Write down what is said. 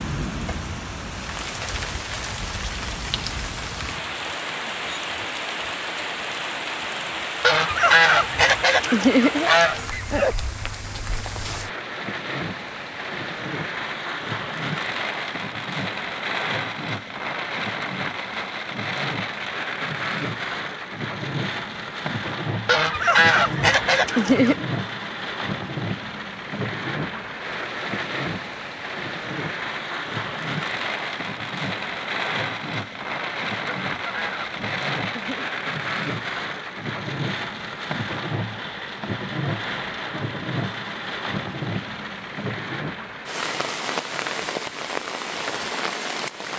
(no speech)